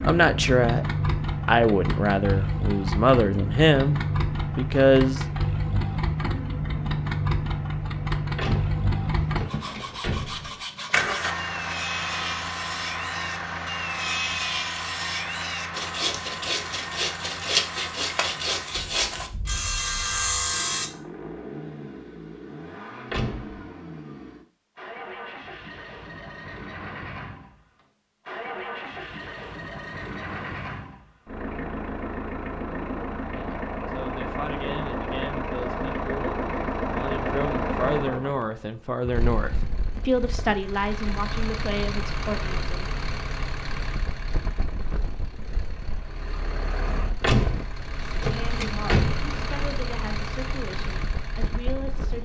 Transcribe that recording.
I'm not sure I wouldn't rather lose Mother than him, because farther north and farther north. The field of study lies in watching the play of its organism. And in Mars, we discovered that it has a circulation as real as the circulation